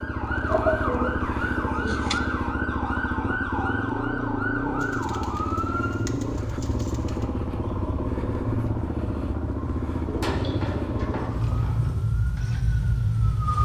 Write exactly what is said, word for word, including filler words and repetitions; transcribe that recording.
(no speech)